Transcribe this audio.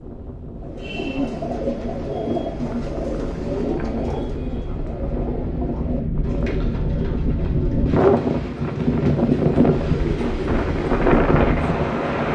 (no speech)